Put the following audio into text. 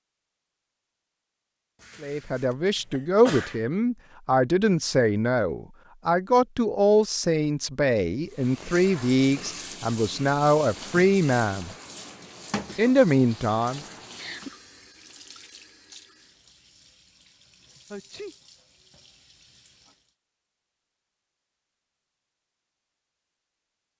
Slave had a wish to go with him. I didn't say no. I got to All Saints Bay in 3 weeks and was now a free man. In the meantime,